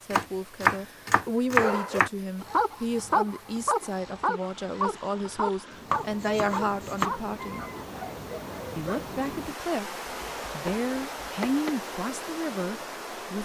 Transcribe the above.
said Wolfcatcher. "We will lead you to him. He is on the east side of the water with all his host, and they are hard on departing." He looked back at the cliff. There, hanging across the river, was